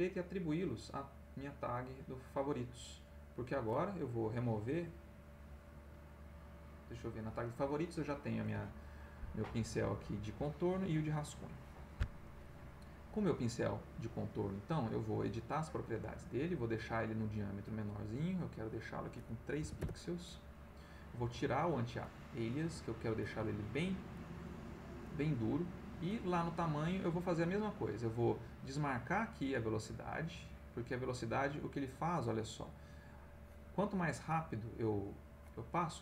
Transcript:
que atribuí-los à minha tag do favoritos, porque agora eu vou remover. Deixa eu ver, na tag de favoritos eu já tenho meu pincel aqui de contorno e o de rascunho. Com o meu pincel de contorno, então, eu vou editar as propriedades dele, vou deixar ele no diâmetro menorzinho, eu quero deixá-lo aqui com 3 pixels. Vou tirar o anti-alias, que eu quero deixar ele bem duro. E lá no tamanho eu vou fazer a mesma coisa, eu vou desmarcar aqui a velocidade, porque a velocidade, o que ele faz, olha só, quanto mais rápido eu passo,